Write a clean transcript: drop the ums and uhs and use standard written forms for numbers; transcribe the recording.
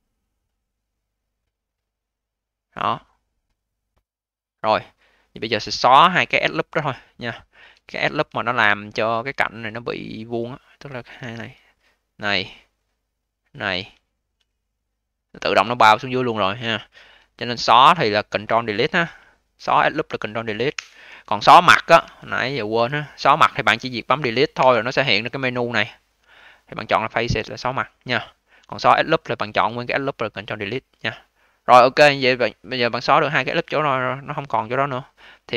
Đó. Rồi, thì bây giờ sẽ xóa hai cái add loop đó thôi nha. Cái add loop mà nó làm cho cái cạnh này nó bị vuông á, tức là hai này tự động nó bao xuống dưới luôn rồi ha. Cho nên xóa thì là Control Delete ha. Xóa add loop là Control Delete. Còn xóa mặt á, nãy giờ quên á, xóa mặt thì bạn chỉ việc bấm Delete thôi rồi nó sẽ hiện ra cái menu này. Thì bạn chọn là Faces là xóa mặt nha. Còn xóa add loop là bạn chọn nguyên cái add loop là Control Delete nha. Rồi ok, vậy bây giờ bạn xóa được hai cái add loop chỗ rồi, nó không còn chỗ đó nữa.